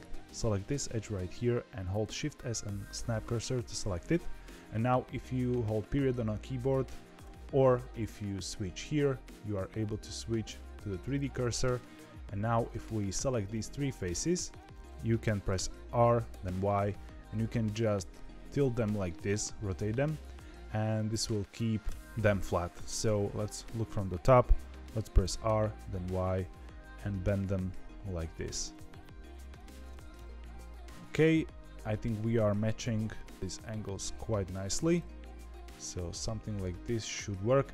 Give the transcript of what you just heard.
select this edge right here and hold Shift S and snap cursor to select it. And now if you hold period on a keyboard, or if you switch here, you are able to switch to the 3D cursor. And now if we select these three faces, you can press R, then Y, and you can just tilt them like this, rotate them, and this will keep them flat. So let's look from the top, let's press R, then Y, and bend them like this. Okay, I think we are matching these angles quite nicely. So something like this should work.